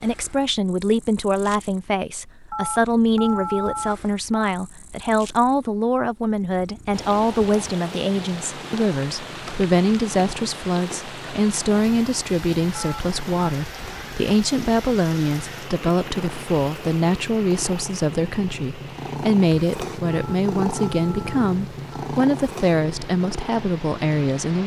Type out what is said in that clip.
An expression would leap into her laughing face, a subtle meaning reveal itself in her smile that held all the lore of womanhood and all the wisdom of the ages. Rivers, preventing disastrous floods, and storing and distributing surplus water, the ancient Babylonians developed to the full the natural resources of their country and made it what it may once again become, one of the fairest and most habitable areas in the world.